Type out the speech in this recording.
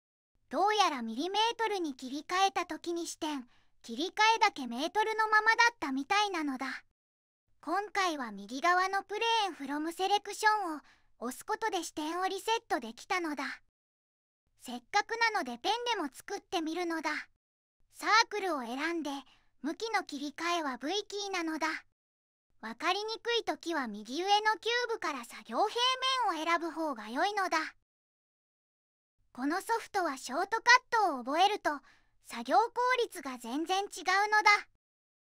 どうやらミリメートルに切り替えた時に視点、切り替えだけメートルのままだったみたいなのだ。今回は右側のプレーンフロムセレクションを押すことで視点をリセットできたのだ。せっかくなのでペンでも作ってみるのだ。サークルを選んで、向きの切り替えは V キーなのだ。わかりにくいときは右上のキューブから作業平面を選ぶ方が良いのだ。このソフトはショートカットを覚えると作業効率が全然違うのだ。